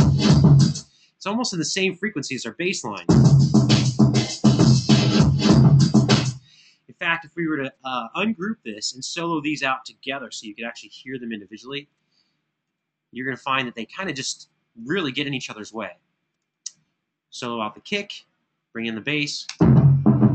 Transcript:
It's almost in the same frequency as our bass line. In fact, if we were to ungroup this and solo these out together so you could actually hear them individually, you're going to find that they kind of just really get in each other's way. Solo out the kick, bring in the bass.